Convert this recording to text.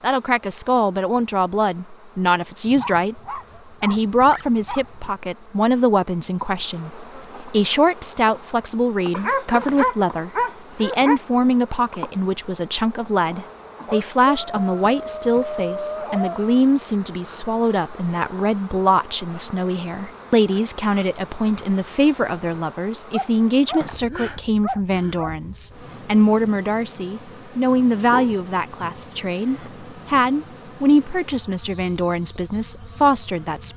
That'll crack a skull, but it won't draw blood. Not if it's used right. And he brought from his hip pocket one of the weapons in question. A short, stout, flexible reed, covered with leather, the end forming a pocket in which was a chunk of lead. They flashed on the white, still face, and the gleams seemed to be swallowed up in that red blotch in the snowy hair. Ladies counted it a point in the favor of their lovers if the engagement circlet came from Van Doren's, and Mortimer Darcy, knowing the value of that class of trade, had, when he purchased Mr. Van Doren's business, fostered that